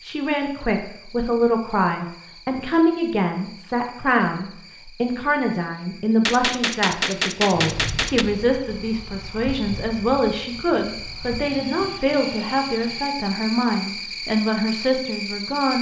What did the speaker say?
She ran quick, with a little cry, And coming again, sat crowned, Incarnadine, in the blushing depth of the gold. Psyche resisted these persuasions as well as she could, but they did not fail to have their effect on her mind, and when her sisters were gone